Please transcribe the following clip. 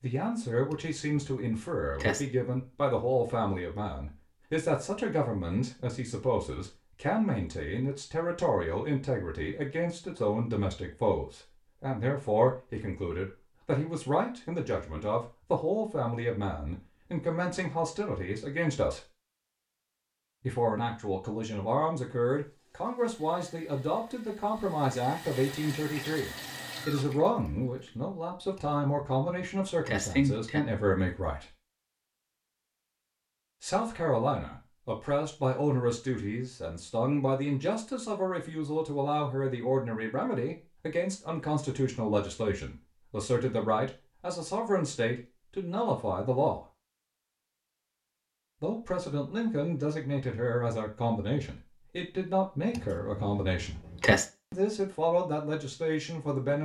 The answer, which he seems to infer, would be given by the whole family of man, is that such a government, as he supposes, can maintain its territorial integrity against its own domestic foes, and therefore he concluded that he was right in the judgment of the whole family of man in commencing hostilities against us. Before an actual collision of arms occurred, Congress wisely adopted the Compromise Act of 1833. It is a wrong which no lapse of time or combination of circumstances can ever make right. South Carolina, oppressed by onerous duties and stung by the injustice of a refusal to allow her the ordinary remedy against unconstitutional legislation, asserted the right, as a sovereign state, to nullify the law. Though President Lincoln designated her as a combination, it did not make her a combination. This it followed that legislation for the benefit